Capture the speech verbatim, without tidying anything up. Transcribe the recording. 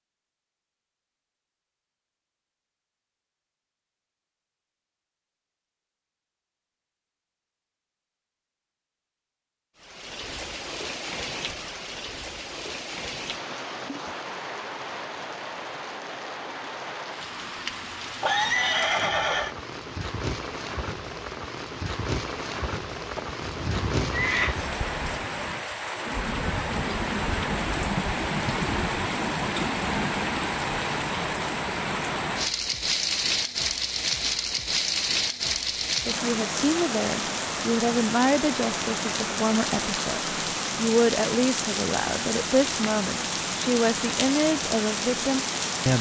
If you had seen the bear, you would have admired the justice of the former episode. You would at least have allowed that at this moment she was the image of a victim